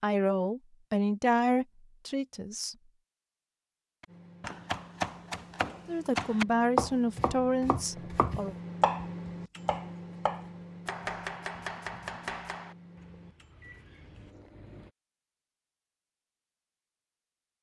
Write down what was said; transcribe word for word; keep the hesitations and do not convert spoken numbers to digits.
I wrote an entire treatise. There's the comparison of torrents or